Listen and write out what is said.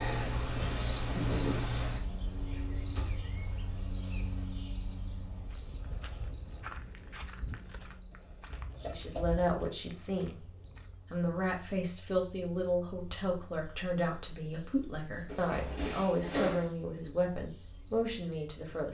She'd let out what she'd seen, and the rat-faced, filthy little hotel clerk turned out to be a bootlegger. Always covering me with his weapon, motioned me to the further